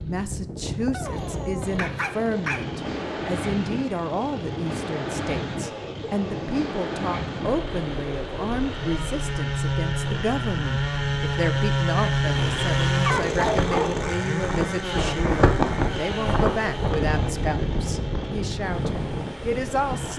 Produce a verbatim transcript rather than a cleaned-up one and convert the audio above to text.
Massachusetts is in a ferment, as indeed are all the eastern states, and the people talk openly of armed resistance against the government. If they're beaten off at the settlements, I reckon they will pay you a visit for sure. They won't go back without scalps. He shouted, "It is all